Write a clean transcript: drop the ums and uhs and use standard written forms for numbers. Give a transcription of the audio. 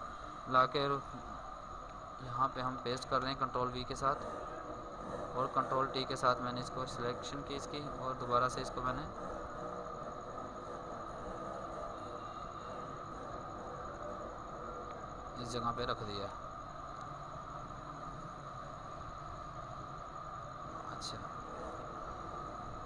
लाकर यहाँ पे हम पेस्ट कर रहे हैं कंट्रोल V के साथ और कंट्रोल T के साथ मैंने इसको सिलेक्शन की इसकी और दोबारा से इसको मैंने इस जगह पे रख दिया। अच्छा